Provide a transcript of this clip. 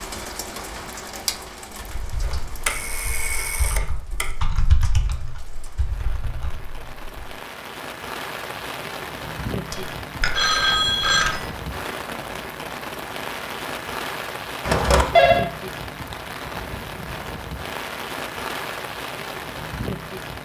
(no speech)